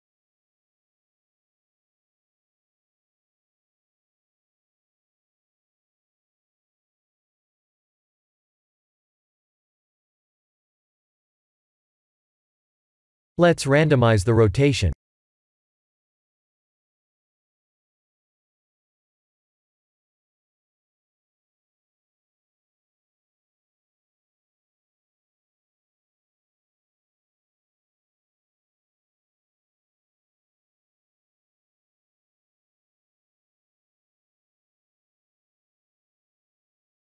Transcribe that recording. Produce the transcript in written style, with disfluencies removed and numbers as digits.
Let's randomize the rotation.